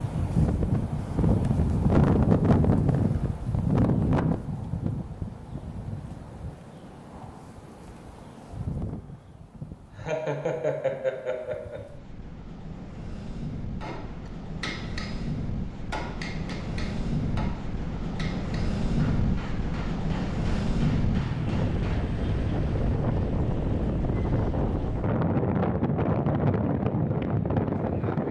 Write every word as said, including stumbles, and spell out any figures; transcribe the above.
(no speech)